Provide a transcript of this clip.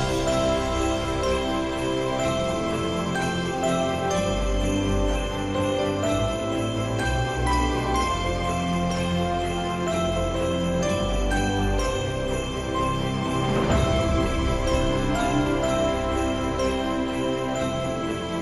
(no speech)